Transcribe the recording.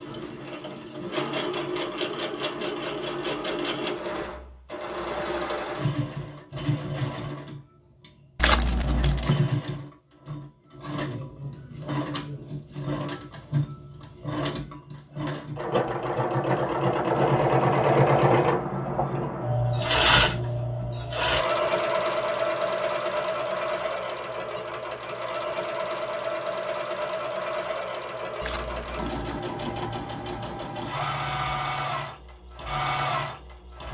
(no speech)